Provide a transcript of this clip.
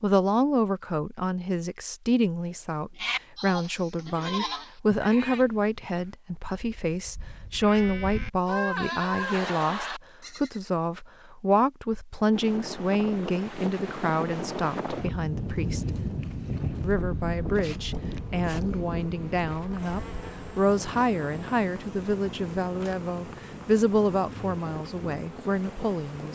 with a long overcoat on his exceedingly stout, round-shouldered body, with uncovered white head and puffy face showing the white ball of the eye he had lost, Kutúzov walked with plunging, swaying gait into the crowd and stopped behind the priest. The river by a bridge, and winding down and up, rose higher and higher to the village of Valúevo, visible about 4 miles away, where Napoleon was